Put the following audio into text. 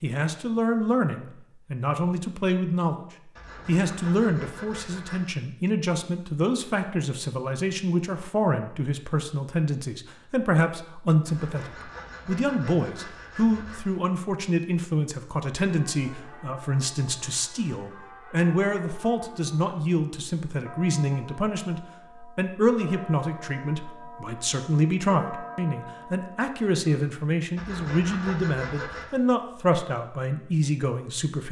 He has to learn learning, and not only to play with knowledge. He has to learn to force his attention in adjustment to those factors of civilization which are foreign to his personal tendencies, and perhaps unsympathetic. With young boys, who through unfortunate influence have caught a tendency, for instance, to steal, and where the fault does not yield to sympathetic reasoning into punishment, an early hypnotic treatment might certainly be tried. An accuracy of information is rigidly demanded and not thrust out by an easygoing superficial